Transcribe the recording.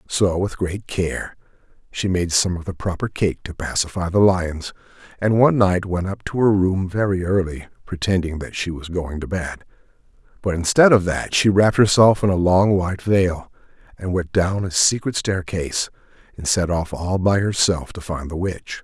So, with great care, she made some of the proper cake to pacify the lions, and one night went up to her room very early, pretending that she was going to bed. But instead of that, she wrapped herself in a long white veil, and went down a secret staircase, and set off all by herself to find the witch.